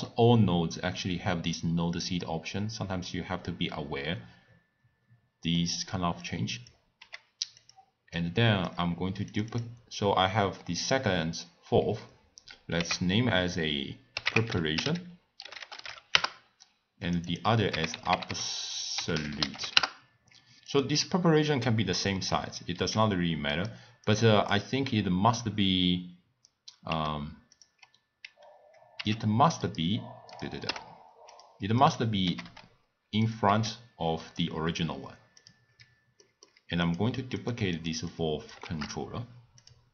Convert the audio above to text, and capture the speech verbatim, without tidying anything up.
all nodes actually have this node seed option. Sometimes you have to be aware these kind of change. And then I'm going to duplicate. So I have the second, fourth. Let's name as a preparation, and the other as absolute. So this preparation can be the same size. It does not really matter, but uh, I think it must be. Um, it must be. It must be in front of the original one. And I'm going to duplicate this fourth controller.